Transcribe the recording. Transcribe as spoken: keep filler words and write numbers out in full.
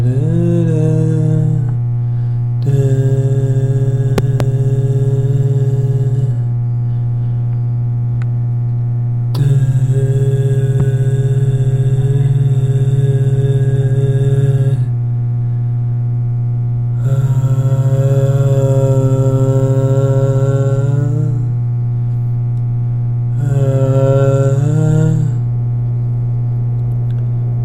(no speech)